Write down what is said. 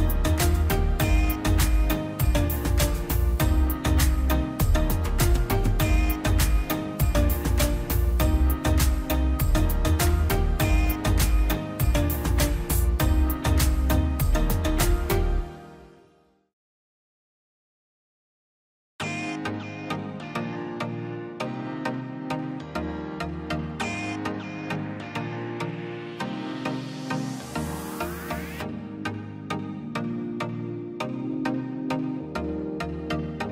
(no speech)